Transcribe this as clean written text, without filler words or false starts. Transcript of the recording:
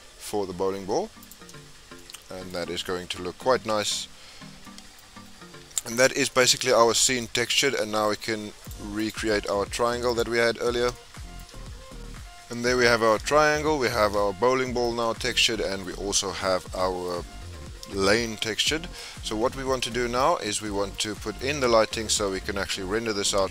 for the bowling ball, and that is going to look quite nice. And that is basically our scene textured, and now we can recreate our triangle that we had earlier. And there we have our triangle, we have our bowling ball now textured, and we also have our lane textured. So what we want to do now is we want to put in the lighting so we can actually render this out